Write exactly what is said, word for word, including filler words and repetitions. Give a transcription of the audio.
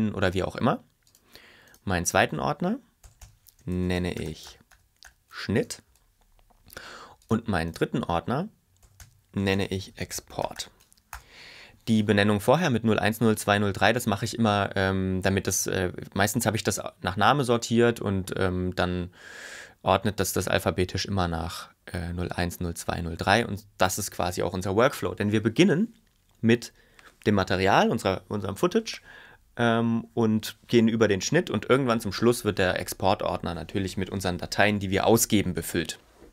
oder wie auch immer. Meinen zweiten Ordner nenne ich Schnitt und meinen dritten Ordner nenne ich Export. Die Benennung vorher mit null eins null zwei null drei, das mache ich immer, ähm, damit das, äh, meistens habe ich das nach Name sortiert und ähm, dann ordnet das das alphabetisch immer nach äh, null eins null zwei null drei und das ist quasi auch unser Workflow, denn wir beginnen mit dem Material, unserer, unserem Footage ähm, und gehen über den Schnitt und irgendwann zum Schluss wird der Exportordner natürlich mit unseren Dateien, die wir ausgeben, befüllt.